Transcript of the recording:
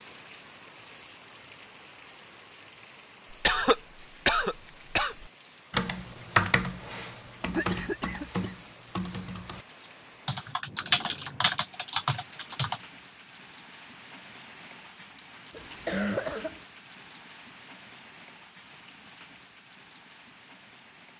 (no speech)